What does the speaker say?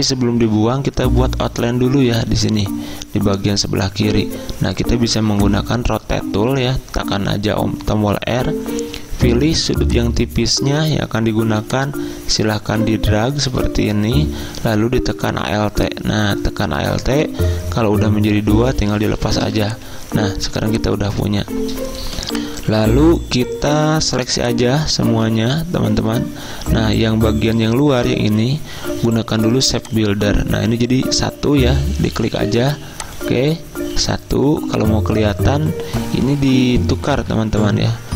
Sebelum dibuang kita buat outline dulu ya di sini di bagian sebelah kiri. Nah, kita bisa menggunakan rotate tool ya, tekan aja tombol R, pilih sudut yang tipisnya yang akan digunakan, silahkan di drag seperti ini, lalu ditekan Alt. Nah, tekan Alt, kalau udah menjadi 2 tinggal dilepas aja. Nah, sekarang kita udah punya. Lalu kita seleksi aja semuanya teman-teman. Nah, yang bagian yang luar yang ini gunakan dulu shape builder. Nah, ini jadi 1 ya, diklik aja. Oke, 1. Kalau mau kelihatan ini ditukar teman-teman ya.